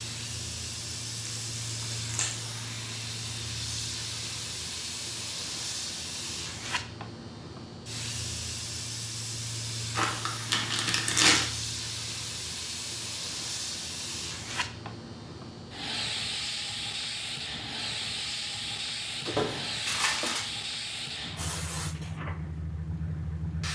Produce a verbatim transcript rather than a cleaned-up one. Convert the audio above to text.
(no speech)